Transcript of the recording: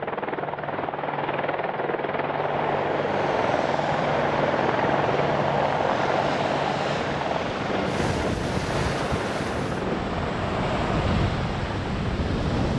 (no speech)